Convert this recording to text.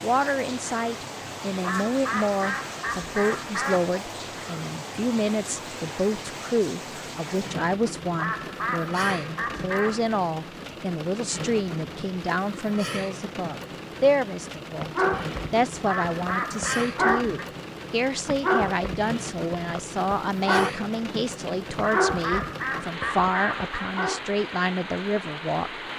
water in sight. When they know it more, the boat is lowered, and in a few minutes the boat's crew, of which I was one, were lying, clothes and all, in a little stream that came down from the hills above. There, Mr. Bolton, that's what I wanted to say to you. Scarcely had I done so when I saw a man coming hastily towards me from far upon the straight line of the river walk.